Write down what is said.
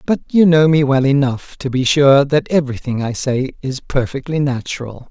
but you know me well enough to be sure that everything I say is perfectly natural.